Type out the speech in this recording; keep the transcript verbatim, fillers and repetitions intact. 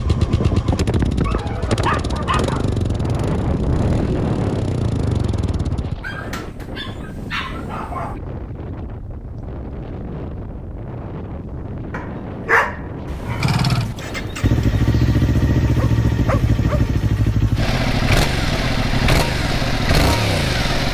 (no speech)